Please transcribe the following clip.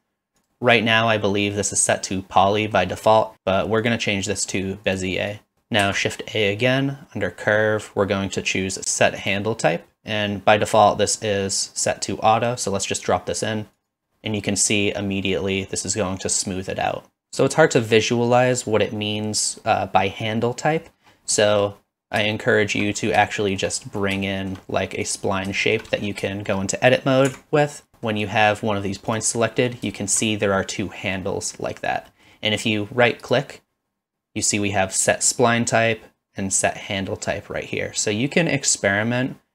Right now, I believe this is set to poly by default, but we're going to change this to Bezier. Now Shift A again, under curve, we're going to choose set handle type. And by default, this is set to auto. So let's just drop this in. And you can see immediately this is going to smooth it out. So it's hard to visualize what it means by handle type. So I encourage you to actually just bring in like a spline shape that you can go into edit mode with. When you have one of these points selected, you can see there are two handles like that. And if you right click, you see we have set spline type and set handle type right here. So you can experiment